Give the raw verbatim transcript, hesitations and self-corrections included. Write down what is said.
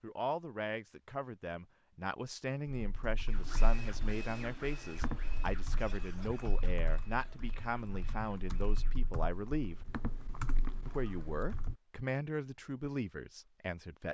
through all the rags that covered them, notwithstanding the impression the sun has made on their faces, I discovered a noble air, not to be commonly found in those people I relieve." "Where you were?" "Commander of the True Believers," answered Fet.